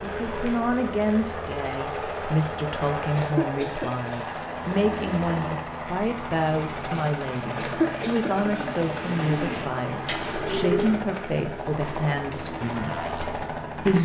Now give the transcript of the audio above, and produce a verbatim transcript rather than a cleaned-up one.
has been on again today," Mister Tulkinghorn replies, making one of his quiet bows to my lady, who is on a sofa near the fire, shading her face with a hand screen. "Is